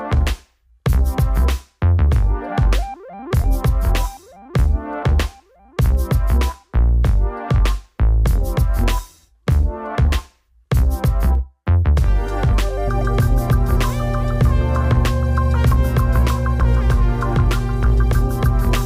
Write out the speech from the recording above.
(no speech)